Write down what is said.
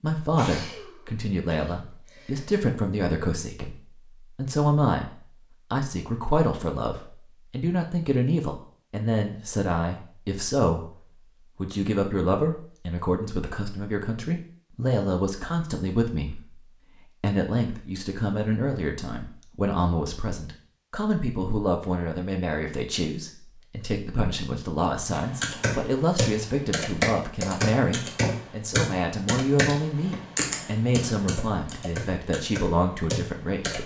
My father, continued Layla, is different from the other Kosekin, and so am I. I seek requital for love, and do not think it an evil. And then, said I, if so, would you give up your lover, in accordance with the custom of your country? Layla was constantly with me, and at length used to come at an earlier time, when Alma was present. Common people who love one another may marry if they choose, and take the punishment which the law assigns, but illustrious victims who love cannot marry, and so, my Atamor, you have only me. And made some reply to the effect that she belonged to a different race,